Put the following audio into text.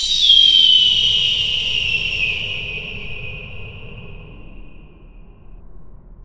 (no speech)